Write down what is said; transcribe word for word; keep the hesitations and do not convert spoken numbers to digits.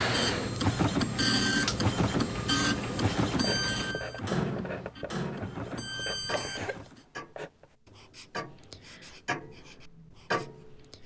(no speech)